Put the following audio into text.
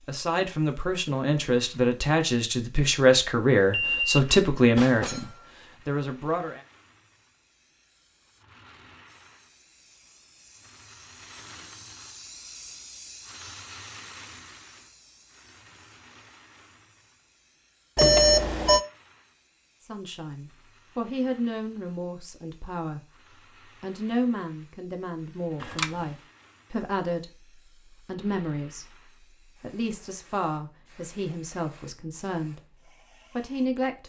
Aside from the personal interest that attaches to the picturesque career so typically American, there is a broader sunshine, for he had known remorse and power, and no man can demand more from life, have added, and memories, at least as far as he himself was concerned. But he neglected